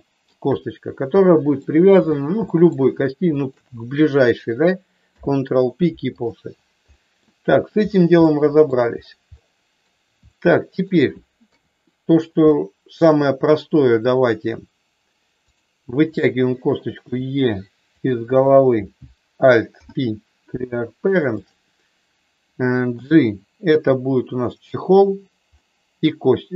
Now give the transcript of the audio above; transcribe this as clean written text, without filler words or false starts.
косточка, которая будет привязана к любой кости, к ближайшей, да, Ctrl-P, кипался. Так, с этим делом разобрались. Так, теперь то, что самое простое, давайте вытягиваем косточку E из головы, Alt-P, Clear Parent, G, это будет у нас чехол и кость.